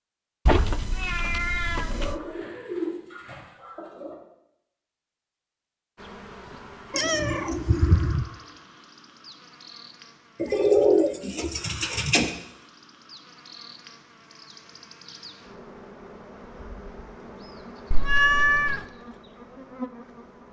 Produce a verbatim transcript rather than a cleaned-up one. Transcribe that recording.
(no speech)